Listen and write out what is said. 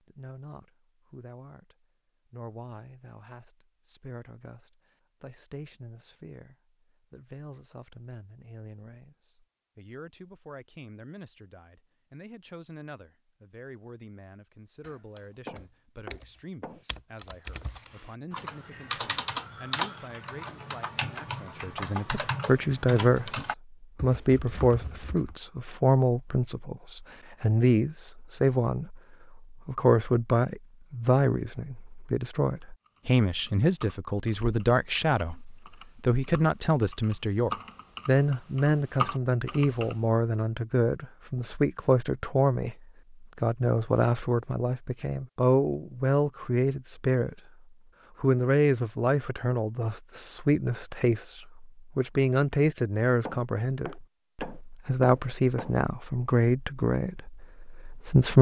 that know not who thou art, nor why thou hast spirit august, thy station in the sphere that veils itself to men in alien rays. A year or two before I came, their minister died, and they had chosen another, a very worthy man of considerable erudition, but of extreme views, as I heard, upon insignificant points, and moved by a great dislike of national churches and episcopal. Virtues diverse must be perforce the fruits of formal principles, and these, save one, of course would by thy reasoning be destroyed. Hamish, in his difficulties, were the dark shadow, though he could not tell this to Mr. York. Then men accustomed unto evil more than unto good, from the sweet cloister tore me. God knows what afterward my life became. O well-created spirit, who in the rays of life eternal doth the sweetness taste, which being untasted ne'er is comprehended, as thou perceivest now from grade to grade, since from